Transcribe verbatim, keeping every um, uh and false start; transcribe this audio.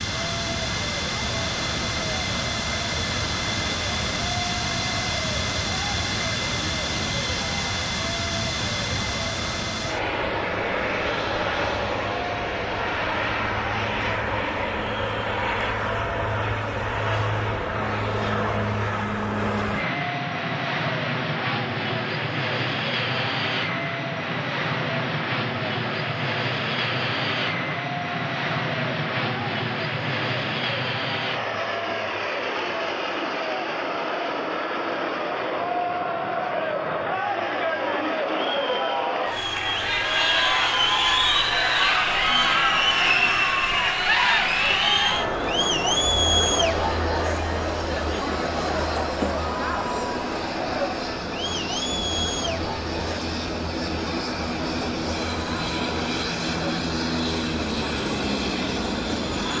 (no speech)